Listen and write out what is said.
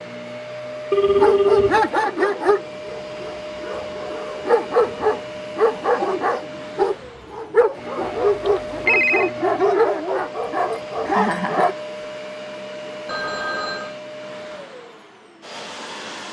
(no speech)